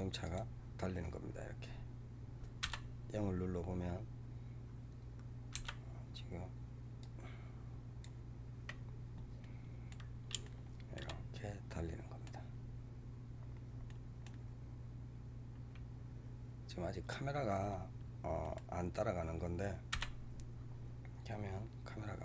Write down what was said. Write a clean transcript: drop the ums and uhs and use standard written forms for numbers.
자동차가 달리는 겁니다. 이렇게 0을 눌러보면 지금 이렇게 달리는 겁니다. 지금 아직 카메라가 안 따라가는 건데, 이렇게 하면 카메라가